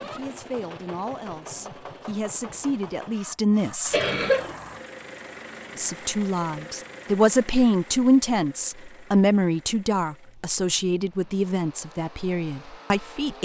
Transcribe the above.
He has failed in all else. He has succeeded at least in this. Of 2 lives. There was a pain too intense, a memory too dark, associated with the events of that period. My feet